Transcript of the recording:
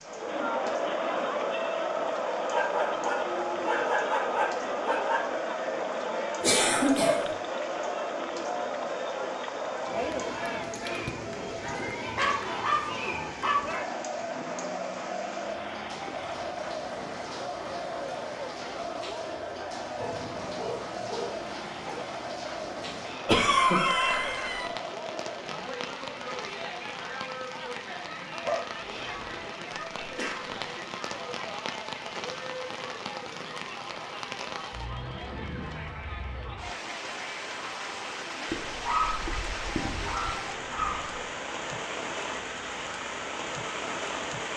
(no speech)